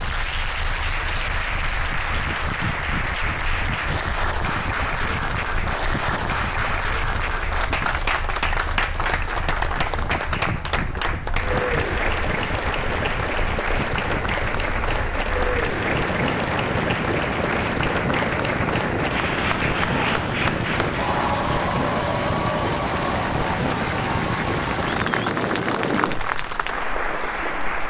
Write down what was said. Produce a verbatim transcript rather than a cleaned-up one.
(no speech)